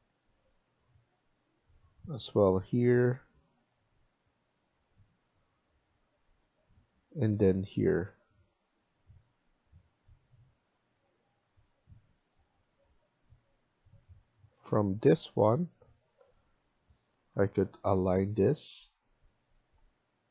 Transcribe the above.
as well here, and then here. From this one, I could align this